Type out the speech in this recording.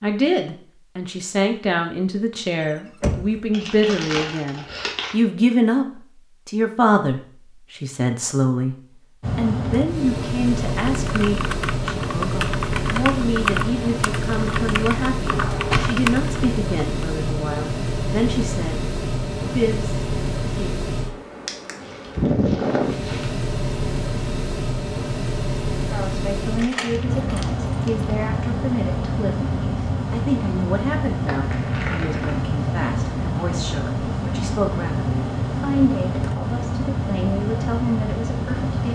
I did. And she sank down into the chair, weeping bitterly again. You've given up to your father, she said slowly. And then you came to ask me, she broke off, told me that even if you come until you were happy. She did not speak again for a little while. Then she said, Bibbs, Charles faithfully agreed his appearance. He is thereafter permitted to live with me. I think I know what happened now. Her breath came fast, her voice shook, but she spoke rapidly. Fine day that called us to the plane, we would tell him that it was a perfect day.